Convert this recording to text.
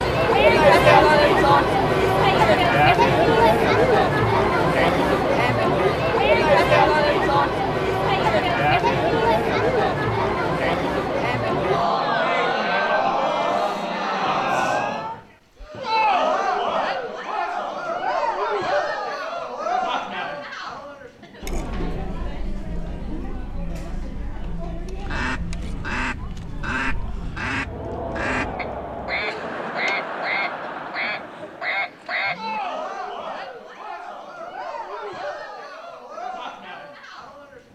(no speech)